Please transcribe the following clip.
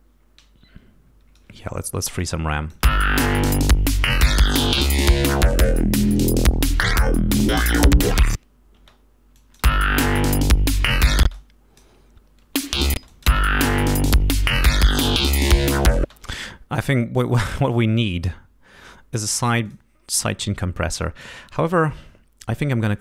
Yeah, let's free some RAM. I think what we need is a sidechain compressor. However, I think I'm going to